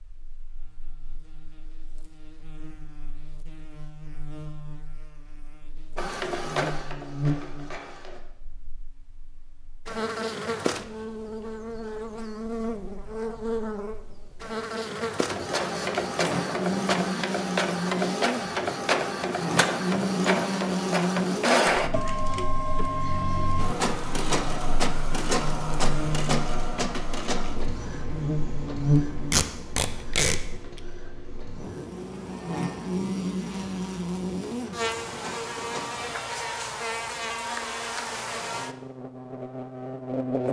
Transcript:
(no speech)